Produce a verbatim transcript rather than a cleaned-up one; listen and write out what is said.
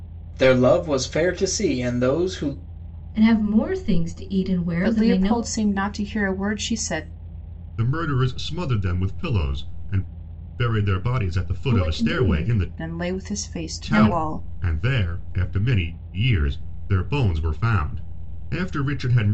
Their love was fair to see, and those who and have more things to eat and wear. But than Leopold they know... seemed not to hear a word she said. The murderers smothered them with pillows and buried their bodies at the foot what of a stairway in the and lay with his face to the wall. And there, after many years, their bones were found. After Richard had